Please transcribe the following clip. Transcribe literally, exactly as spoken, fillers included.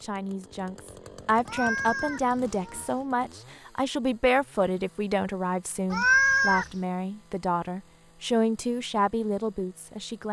Chinese junks. I've tramped up and down the deck so much, I shall be barefooted if we don't arrive soon, laughed Mary, the daughter, showing two shabby little boots as she glanced